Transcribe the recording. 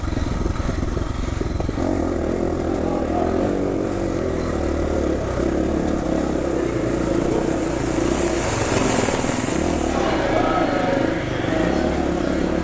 (no speech)